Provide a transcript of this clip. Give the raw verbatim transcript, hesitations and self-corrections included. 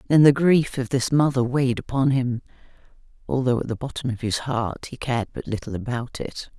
Then the grief of this mother weighed upon him, although at the bottom of his heart he cared but little about it.